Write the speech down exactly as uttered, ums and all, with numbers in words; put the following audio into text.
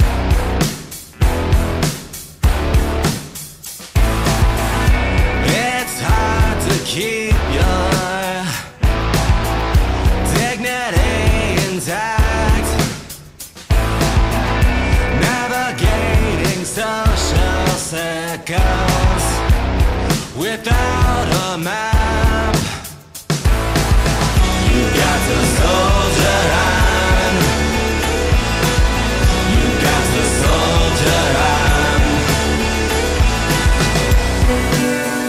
It's hard to keep your dignity intact, navigating social circles without a map. You got to soldier on. You got to soldier on.